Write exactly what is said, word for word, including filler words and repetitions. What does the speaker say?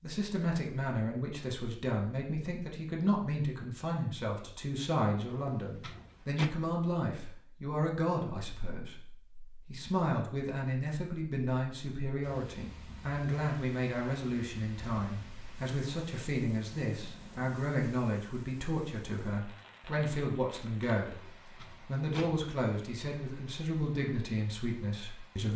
The systematic manner in which this was done made me think that he could not mean to confine himself to two sides of London. Then you command life. You are a god, I suppose. He smiled with an ineffably benign superiority. I am glad we made our resolution in time, as with such a feeling as this, our growing knowledge would be torture to her. Renfield watched them go. When the door was closed, he said with considerable dignity and sweetness,